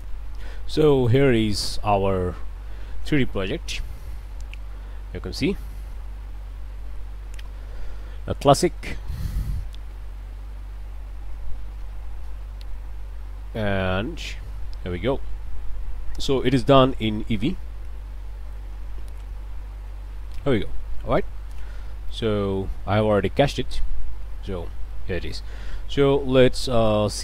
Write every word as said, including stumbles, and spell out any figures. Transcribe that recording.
So here is our three D project. You can see a classic and here we go. So it is done in Eevee. Here we go. Alright, so I have already cached it, so here it is. So let's uh, see